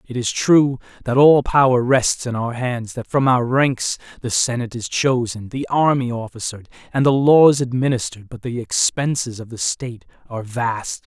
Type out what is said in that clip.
It is true that all power rests in our hands, that from our ranks the Senate is chosen, the army officered, and the laws administered, but the expenses of the state are vast.